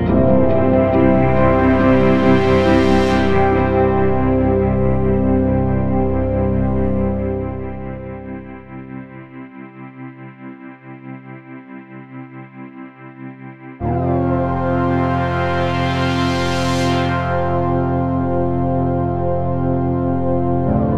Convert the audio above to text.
(no speech)